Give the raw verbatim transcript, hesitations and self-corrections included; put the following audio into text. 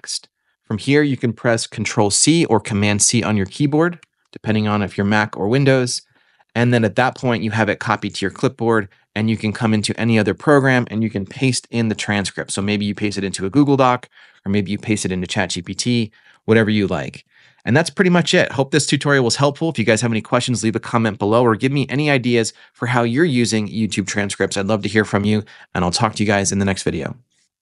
From here, you can press Control C or Command C on your keyboard, depending on if you're Mac or Windows. And then at that point, you have it copied to your clipboard, and you can come into any other program and you can paste in the transcript. So maybe you paste it into a Google Doc, or maybe you paste it into ChatGPT, whatever you like. And that's pretty much it. Hope this tutorial was helpful. If you guys have any questions, leave a comment below or give me any ideas for how you're using YouTube transcripts. I'd love to hear from you, and I'll talk to you guys in the next video.